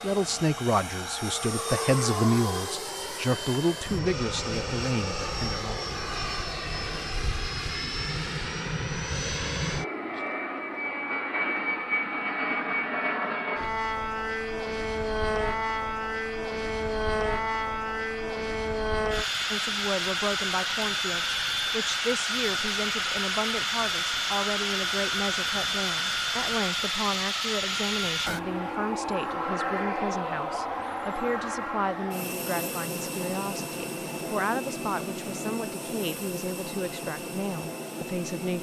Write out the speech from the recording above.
Rattlesnake Rogers, who stood at the heads of the mules, jerked a little too vigorously at the rein of the tender rifle. Of wood were broken by cornfields, which this year presented an abundant harvest, already in a great measure cut down. At length, upon accurate examination, the infirm state of his wooden prison house appeared to supply the means of gratifying his curiosity, for out of a spot which was somewhat decayed he was able to extract a nail. The face of nature